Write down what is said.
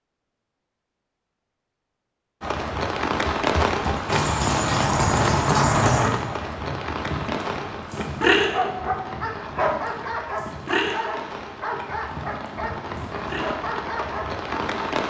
(no speech)